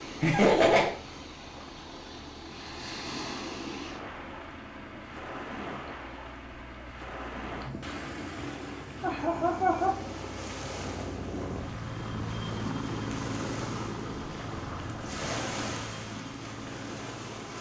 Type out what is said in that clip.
(no speech)